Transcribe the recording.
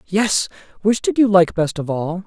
Yes, which did you like best of all?